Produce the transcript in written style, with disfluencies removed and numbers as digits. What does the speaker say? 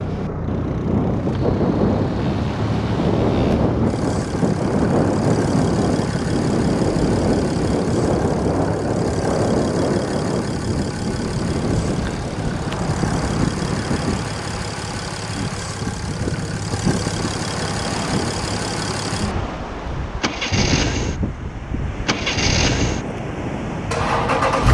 (no speech)